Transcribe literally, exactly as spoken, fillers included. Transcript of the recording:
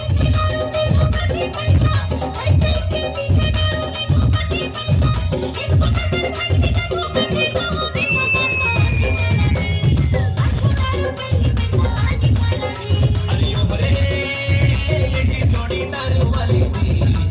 (no speech)